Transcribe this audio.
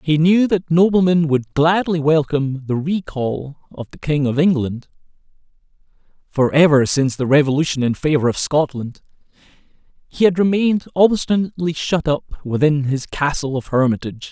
He knew that noblemen would gladly welcome the recall of the King of England. For ever since the revolution in favour of Scotland, he had remained obstinately shut up within his castle of Hermitage,